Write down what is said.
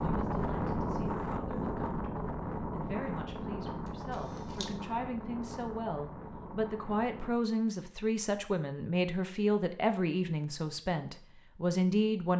She was delighted to see her father look comfortable, and very much pleased with herself for contriving things so well; but the quiet prosings of 3 such women made her feel that every evening so spent was indeed one